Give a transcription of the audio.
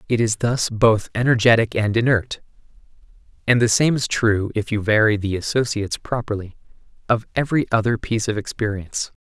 It is thus both energetic and inert. And the same is true, if you vary the associates properly, of every other piece of experience.